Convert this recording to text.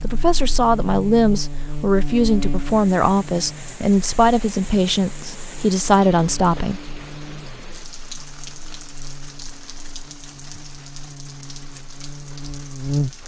The professor saw that my limbs were refusing to perform their office, and in spite of his impatience, he decided on stopping.